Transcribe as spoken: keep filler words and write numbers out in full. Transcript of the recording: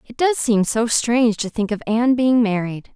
It does seem so strange to think of Anne being married.